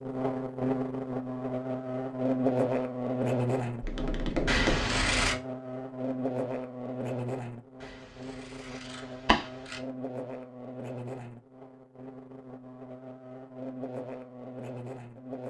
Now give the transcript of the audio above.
(no speech)